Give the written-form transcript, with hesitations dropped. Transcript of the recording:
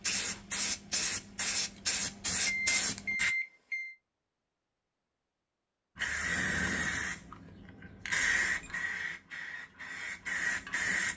(no speech)